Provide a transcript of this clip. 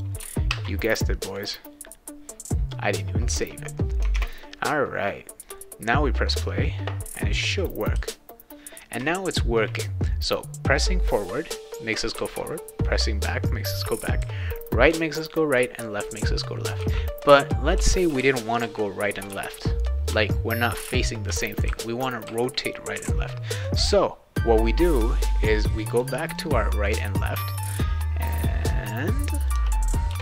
You guessed it, boys. I didn't even save it. Alright, now we press play and it should work. And now it's working. So pressing forward makes us go forward, pressing back makes us go back, right makes us go right, and left makes us go left. But let's say we didn't want to go right and left. Like we're not facing the same thing. We want to rotate right and left. So what we do is we go back to our right and left, and